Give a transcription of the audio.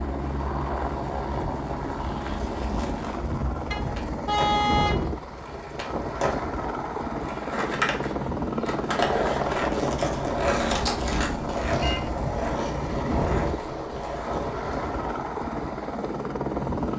(no speech)